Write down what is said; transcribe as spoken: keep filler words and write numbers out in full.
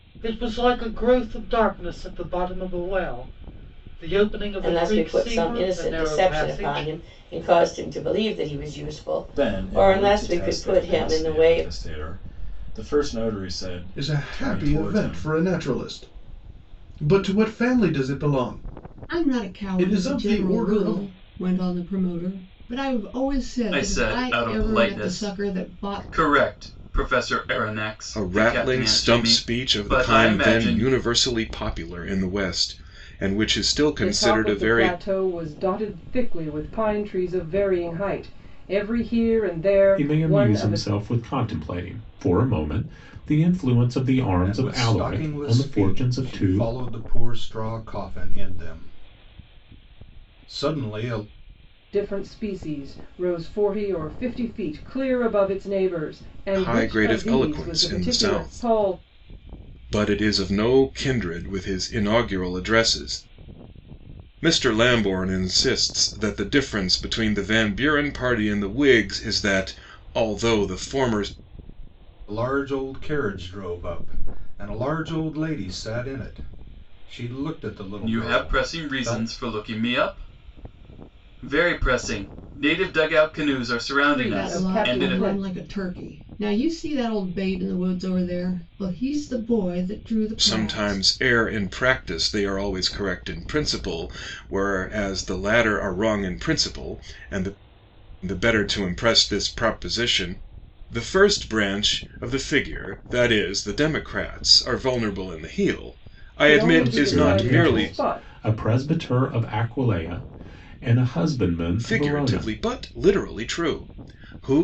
It was like a growth of darkness at the bottom of a well. The opening of Unless the creek we put some innocent deception passage. upon him and caused him to believe that he was useful, then, or unless we could put him in the way of... The first notary said... is a happy event him. for a naturalist. But to what family does it belong? I'm not a coward. It is of the order rule, of... went on the promoter. But I've always said I that said, if I out of ever met the sucker that bought... Correct, Professor Aronnax. A rattling stump speech of the kind then universally popular in the West, and which is still considered a very... The top of the plateau was dotted thickly with pine trees of varying height. Every here and there... He may amuse himself with contemplating, for a moment, the influence of the arms of Alaric on the fortunes of two... followed the poor straw coffin in them. Suddenly a... different species rose forty or fifty feet clear above its neighbors, and high grade of eloquence in the South. Tall... But it is of no kindred with his inaugural addresses. Mister Lambourne insists that the difference between the Van Buren party and the Whigs is that, although the former... A large old carriage drove up, and a large old lady sat in it. She looked at the little You girl. have pressing reasons for looking me up? Very pressing. Native dugout canoes are surrounding us. And in run like a turkey. Now you see that old bait in the woods over there? Well, he's the boy that drew the prize. Sometimes err in practice, they are always correct in principle, whereas the latter are wrong in principle, and the, the better to impress this proposition, the first branch of the figure, that is, the Democrats, are vulnerable in the heel, I admit is not merely a presbyter of Aquileia and a husbandman figuratively, but literally true. Who